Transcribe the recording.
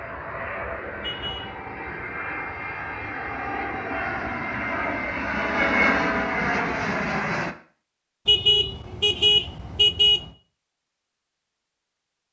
(no speech)